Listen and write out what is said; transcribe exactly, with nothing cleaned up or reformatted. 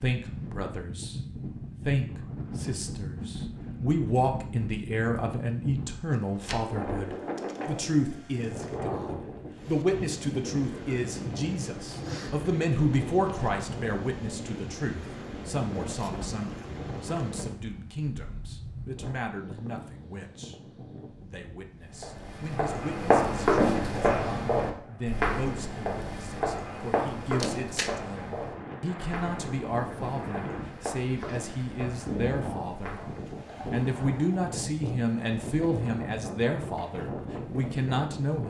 Think, brothers, think, sisters, we walk in the air of an eternal fatherhood. The truth is God. The witness to the truth is Jesus. Of the men who before Christ bear witness to the truth, some were sawn asunder, some subdued kingdoms. It mattered nothing which. They witnessed. When his witness is true, then boast in witnesses, for he gives it strength. He cannot be our Father, save as he is their Father. And if we do not see him and feel him as their Father, we cannot know